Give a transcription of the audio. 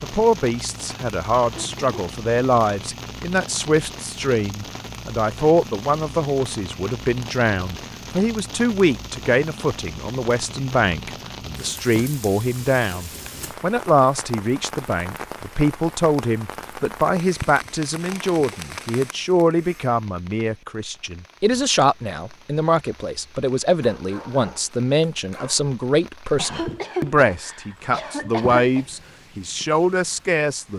The poor beasts had a hard struggle for their lives in that swift stream, and I thought that one of the horses would have been drowned, for he was too weak to gain a footing on the western bank, and the stream bore him down. When at last he reached the bank, the people told him that by his baptism in Jordan he had surely become a mere Christian. It is a shop now in the marketplace, but it was evidently once the mansion of some great person. Breast he cuts the waves, his shoulder scarce the